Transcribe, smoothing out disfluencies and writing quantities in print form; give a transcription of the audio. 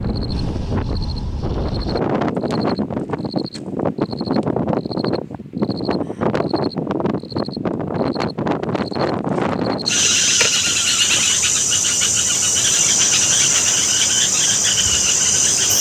(no speech)